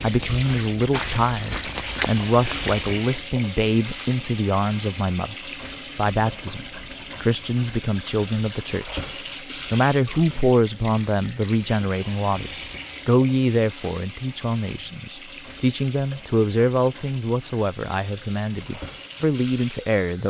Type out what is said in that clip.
I became as a little child and rushed like a lisping babe into the arms of my mother. By baptism, Christians become children of the church, no matter who pours upon them the regenerating waters. Go ye therefore and teach all nations, teaching them to observe all things whatsoever I have commanded you. Never lead into error